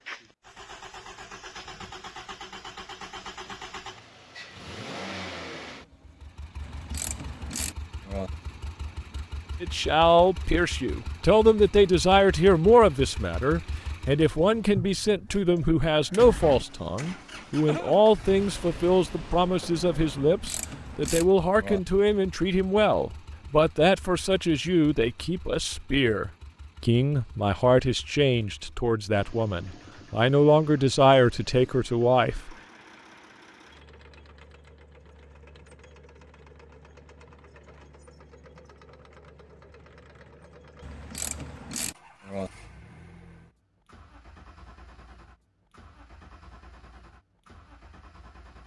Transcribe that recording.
It shall pierce you. Tell them that they desire to hear more of this matter, and if one can be sent to them who has no false tongue, who in all things fulfills the promises of his lips, that they will hearken to him and treat him well. But that for such as you they keep a spear. King, my heart is changed towards that woman. I no longer desire to take her to wife.